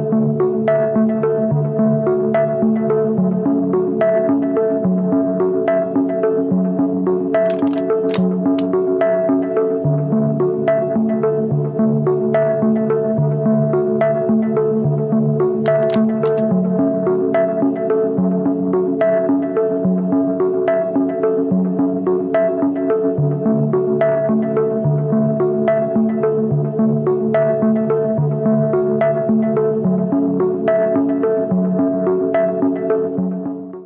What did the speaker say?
(no speech)